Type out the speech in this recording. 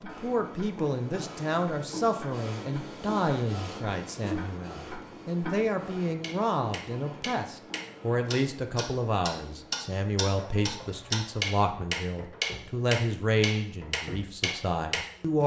"Poor people in this town are suffering and dying," cried Samuel. "And they are being robbed and oppressed." For at least a couple of hours Samuel paced the streets of Lockmanville, to let his rage and grief subside.